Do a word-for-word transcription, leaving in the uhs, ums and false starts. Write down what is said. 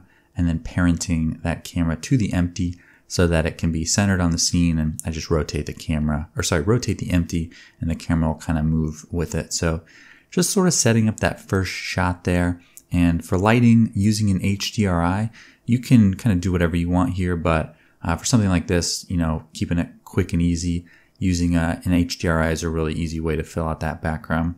and then parenting that camera to the empty so that it can be centered on the scene. And I just rotate the camera, or sorry, rotate the empty, and the camera will kind of move with it. So just sort of setting up that first shot there. And for lighting, using an H D R I, you can kind of do whatever you want here, but uh, for something like this, you know, keeping it quick and easy, using a, an H D R I is a really easy way to fill out that background.